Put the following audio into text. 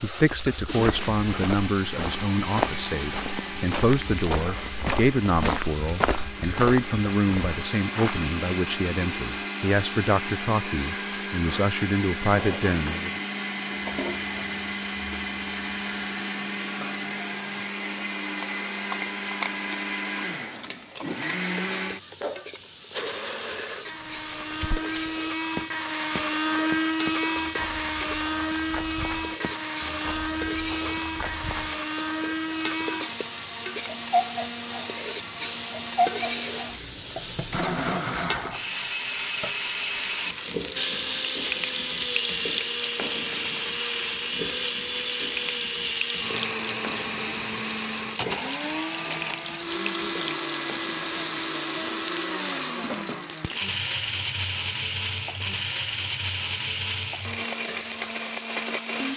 He fixed it to correspond with the numbers of his own office safe, and closed the door, gave the knob a twirl, and hurried from the room by the same opening by which he had entered. He asked for Dr. Calkey, and was ushered into a private den.